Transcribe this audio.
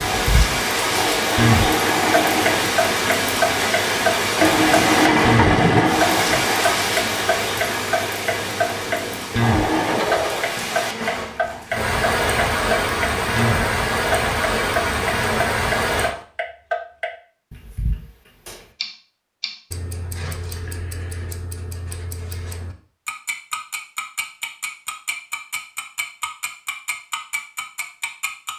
(no speech)